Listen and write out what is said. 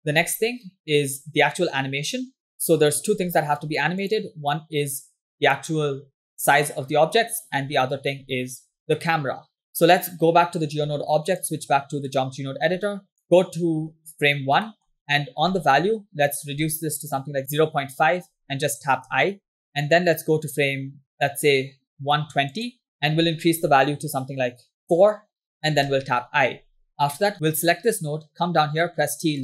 The next thing is the actual animation. So there's two things that have to be animated. One is the actual size of the objects, and the other thing is the camera. So let's go back to the GeoNode object, switch back to the Geometry Node editor, go to frame 1, and on the value, let's reduce this to something like 0.5 and just tap I. And then let's go to frame, let's say 120, and we'll increase the value to something like 4, and then we'll tap I. After that, we'll select this node, come down here, press T,